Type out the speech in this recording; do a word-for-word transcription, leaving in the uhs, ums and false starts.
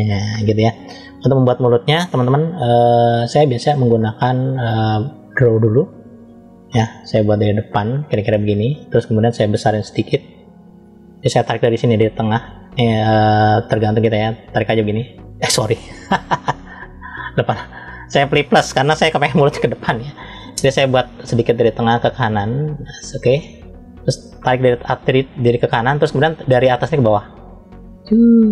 Ya, gitu ya. Untuk membuat mulutnya, teman-teman, uh, saya biasa menggunakan uh, draw dulu. Ya, saya buat dari depan, kira-kira begini. Terus kemudian saya besarin sedikit. Jadi saya tarik dari sini, dari tengah. Ini uh, tergantung kita ya. Tarik aja begini. Eh, sorry. Depan. Saya play plus karena saya kepengen mulutnya ke depan ya. Jadi saya buat sedikit dari tengah ke kanan. Oke. Okay. Terus tarik dari, dari, dari ke kanan, terus kemudian dari atasnya ke bawah.